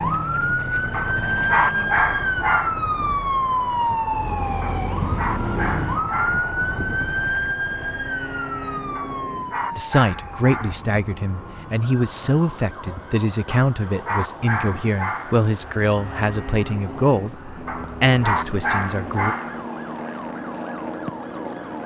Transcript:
The sight greatly staggered him, and he was so affected that his account of it was incoherent. Well, his grill has a plating of gold, and his twistings are gold.